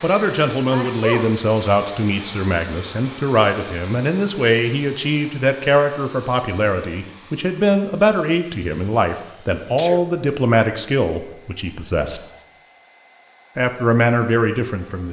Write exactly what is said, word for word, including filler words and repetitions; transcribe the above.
But other gentlemen would lay themselves out to meet Sir Magnus and to ride with him, and in this way he achieved that character for popularity which had been a better aid to him in life than all the diplomatic skill which he possessed. After a manner very different from this,